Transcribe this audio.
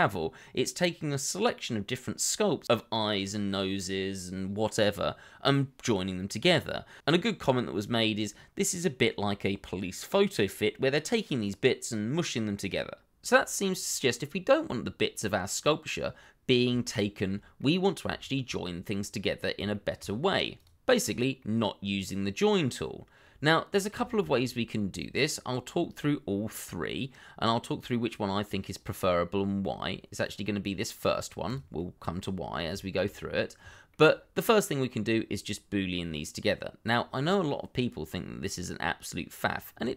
Cavill, it's taking a selection of different sculpts of eyes and noses and whatever and joining them together. And a good comment that was made is, this is a bit like a police photo fit where they're taking these bits and mushing them together. So that seems to suggest if we don't want the bits of our sculpture being taken, we want to actually join things together in a better way. Basically, not using the join tool. Now, there's a couple of ways we can do this. I'll talk through all three, and I'll talk through which one I think is preferable and why. It's actually going to be this first one. We'll come to why as we go through it. But the first thing we can do is just Boolean these together. Now, I know a lot of people think that this is an absolute faff, and